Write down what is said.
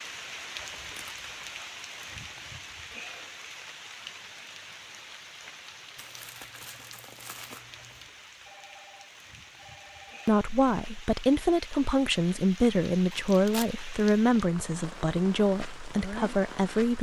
Not why, but infinite compunctions embitter in mature life the remembrances of budding joy, and cover every